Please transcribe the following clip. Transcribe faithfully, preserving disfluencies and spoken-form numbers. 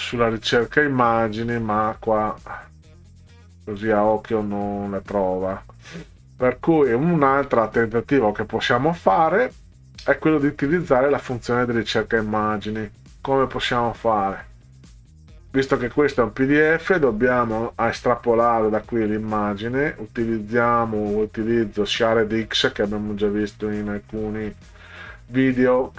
sulla ricerca immagini, ma qua così a occhio non le trova. Per cui un'altra tentativo che possiamo fare è quello di utilizzare la funzione di ricerca immagini. Come possiamo fare? Visto che questo è un P D F, dobbiamo estrapolare da qui l'immagine. Utilizziamo utilizzo SharedX, che abbiamo già visto in alcuni video